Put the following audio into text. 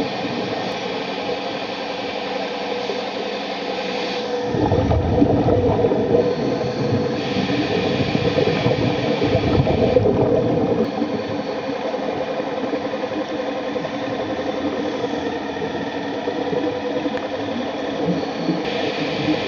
(no speech)